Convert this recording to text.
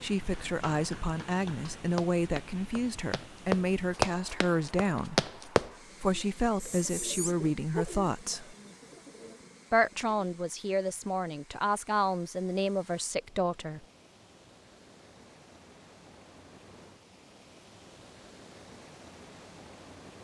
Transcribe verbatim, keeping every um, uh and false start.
She fixed her eyes upon Agnes in a way that confused her and made her cast hers down, for she felt as if she were reading her thoughts. Bertrand was here this morning to ask alms in the name of our sick daughter.